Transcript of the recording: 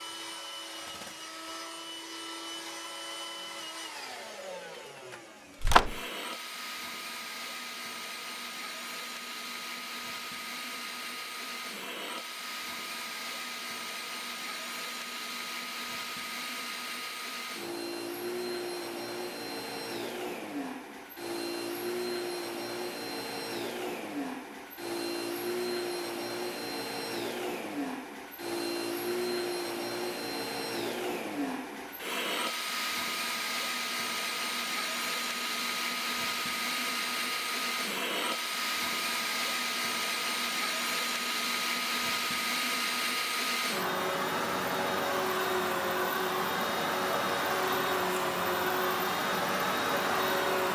(no speech)